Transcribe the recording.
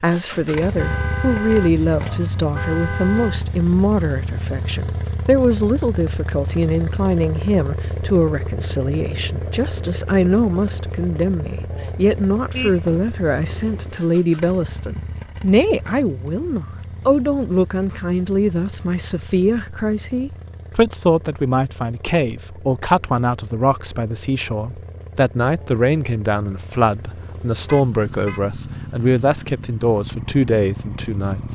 As for the other, who really loved his daughter with the most immoderate affection, there was little difficulty in inclining him to a reconciliation. Justice I know must condemn me, yet not for the letter I sent to Lady Bellaston. Nay, I will not. Oh, don't look unkindly thus, my Sophia, cries he. Fritz thought that we might find a cave, or cut one out of the rocks by the seashore. That night the rain came down in a flood, and a storm broke over us, and we were thus kept indoors for 2 days and 2 nights.